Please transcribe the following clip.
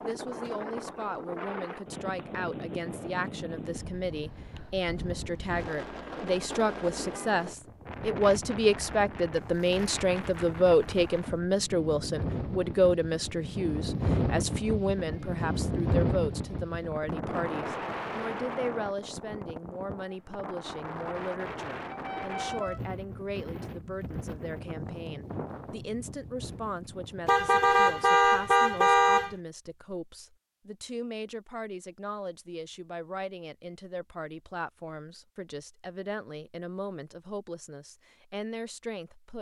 This was the only spot where women could strike out against the action of this committee and Mr. Taggart. They struck with success. It was to be expected that the main strength of the vote taken from Mr. Wilson would go to Mr. Hughes, as few women perhaps threw their votes to the minority parties, nor did they relish spending more money publishing more literature, in short, adding greatly to the burdens of their campaign. The instant response which met this appeal surpassed the most optimistic hopes. The two major parties acknowledged the issue by writing it into their party platforms, for just evidently in a moment of hopelessness, and their strength put